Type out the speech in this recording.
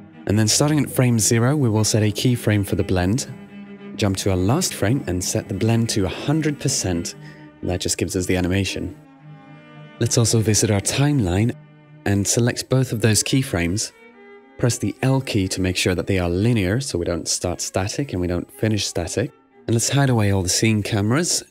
And then starting at frame 0, we will set a keyframe for the blend. Jump to our last frame and set the blend to 100%. That just gives us the animation. Let's also visit our timeline and select both of those keyframes. Press the L key to make sure that they are linear so we don't start static and we don't finish static. And let's hide away all the scene cameras